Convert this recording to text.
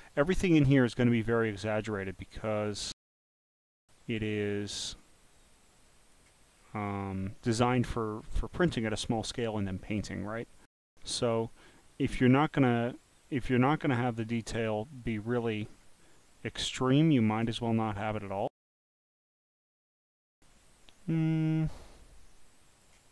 everything in here is going to be very exaggerated because it is designed for printing at a small scale and then painting, right? So if you're not gonna have the detail be really extreme, you might as well not have it at all.